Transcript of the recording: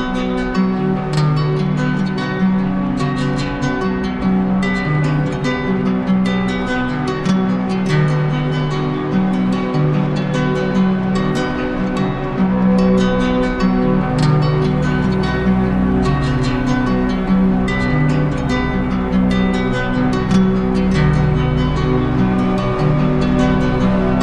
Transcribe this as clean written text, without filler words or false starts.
(no speech)